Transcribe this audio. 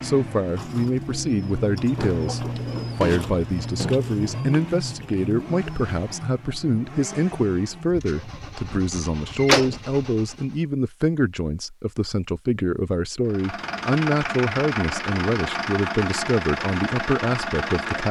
So far, we may proceed with our details. Fired by these discoveries, an investigator might perhaps have pursued his inquiries further, to bruises on the shoulders, elbows, and even the finger joints of the central figure of our story. Unnatural hardness and reddish would have been discovered on the upper aspect of the